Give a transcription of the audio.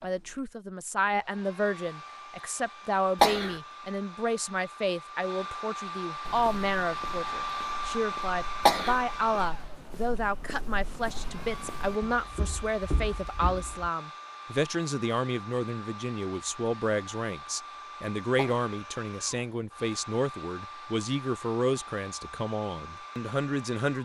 by the truth of the Messiah and the Virgin, except thou obey me and embrace my faith, I will torture thee with all manner of torture. She replied, By Allah, though thou cut my flesh to bits, I will not forswear the faith of Al-Islam. Veterans of the Army of Northern Virginia would swell Bragg's ranks, and the great army, turning a sanguine face northward, was eager for Rosecrans to come on. And hundreds